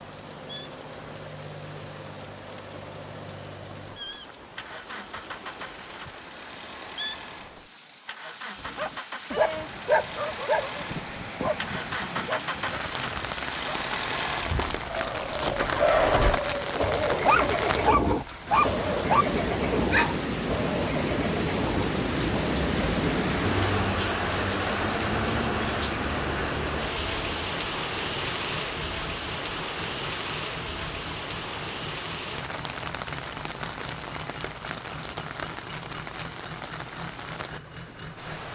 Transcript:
(no speech)